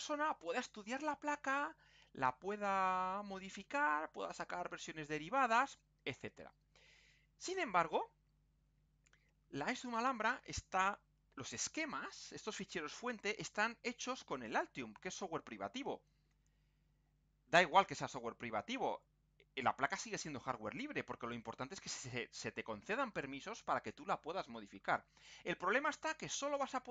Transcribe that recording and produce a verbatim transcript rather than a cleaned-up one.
persona pueda estudiar la placa, la pueda modificar, pueda sacar versiones derivadas, etcétera. Sin embargo, la ESUM Alhambra está, los esquemas, estos ficheros fuente, están hechos con el Altium, que es software privativo. Da igual que sea software privativo, la placa sigue siendo hardware libre, porque lo importante es que se, se te concedan permisos para que tú la puedas modificar. El problema está que solo vas a poder